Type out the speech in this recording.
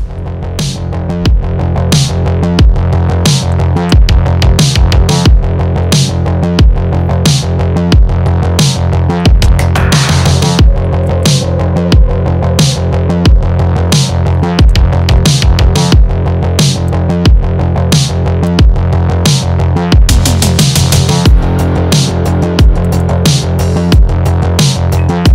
(no speech)